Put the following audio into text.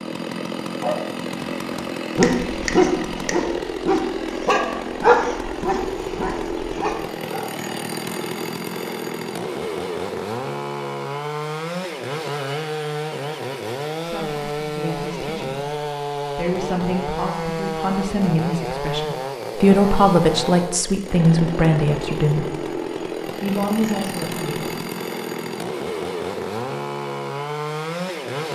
There was something positively condescending in his expression. Fyodor Pavlovich liked sweet things with brandy after dinner. Ivan was also